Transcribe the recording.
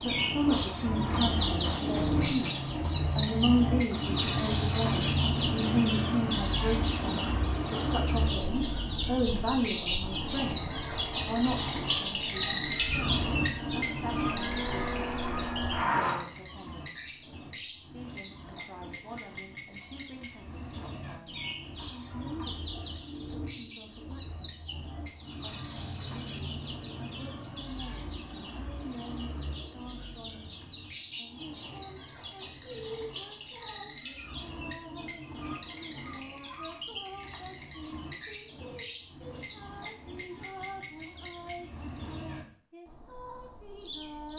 But some of the king's councillors loved peace, and among these was the elder brother, in whom the king had great trust, that such offerings, though invaluable among friends, are not good when taken to church. For tender. Season and fry with 1 onion and 2 green peppers chopped fine. And one day thought himself a blacksmith's son, of tender youth, and worked till morn, and early morn till the stars shone above. And he had the sky, with water perfect seasons meet. His heart he had, and I could hear his heart he had.